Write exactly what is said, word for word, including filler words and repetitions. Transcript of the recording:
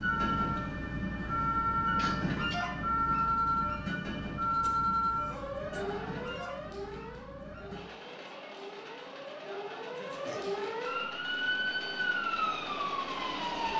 (no speech)